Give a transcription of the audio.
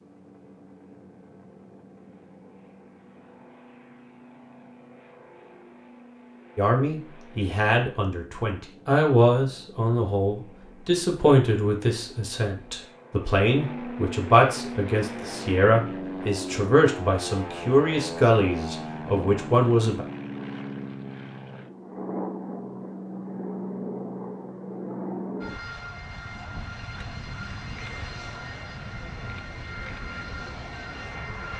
The army he had under 20. I was, on the whole, disappointed with this ascent. The plain, which abuts against the Sierra, is traversed by some curious gullies, of which one was about.